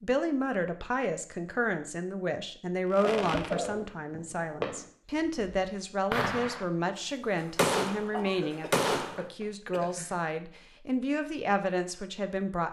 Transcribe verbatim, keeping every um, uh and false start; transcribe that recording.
Billy muttered a pious concurrence in the wish, and they rode along for some time in silence. Hinted that his relatives were much chagrined to see him remaining at the accused girl's side, in view of the evidence which had been brought